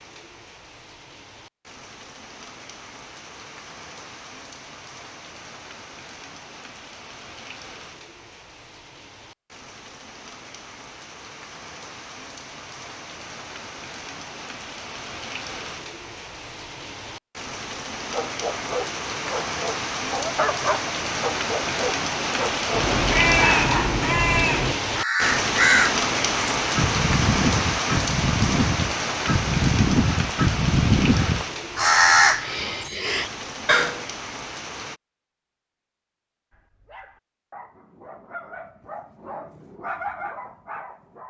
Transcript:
(no speech)